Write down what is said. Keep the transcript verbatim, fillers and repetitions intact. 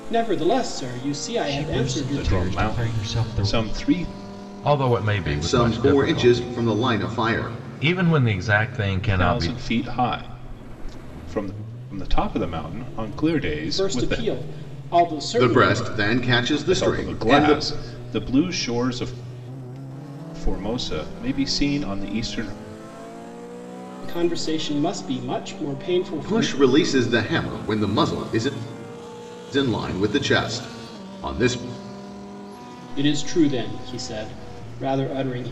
Nevertheless, sir, you see I have answered your question. Some three... Although it may be with some four inches from the line of fire. Even when the exact thing cannot be... thousand feet high. From the, from the top of the mountain, on clear days... First with appeal. The, although the breast then catches the string. The glass, and the, the blue shores of Formosa may be seen on the eastern... Conversation must be much more painful. Push releases the hammer when the muzzle is in line with the chest. On this... It is true then, he said, rather uttering